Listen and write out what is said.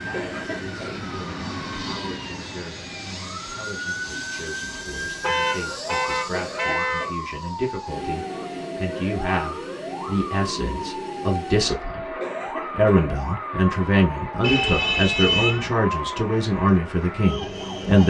Confusion and difficulty, and you have the essence of discipline. Arundel and Trevannion undertook as their own charges to raise an army for the king, and